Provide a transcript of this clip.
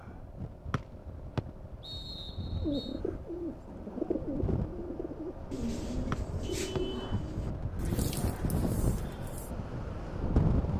(no speech)